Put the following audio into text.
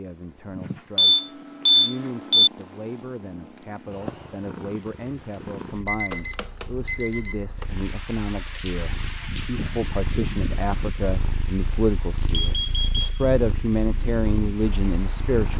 of internal strife. The unions first of labor, then of capital, then of labor and capital combined, illustrated this in the economic sphere, the peaceful partition of Africa in the political sphere, the spread of humanitarian religion in the spiritual